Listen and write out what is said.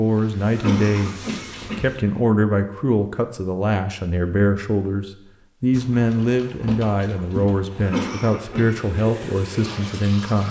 oars night and day, kept in order by cruel cuts of the lash on their bare shoulders, these men lived and died on the rowers' bench without spiritual help or assistance of any kind.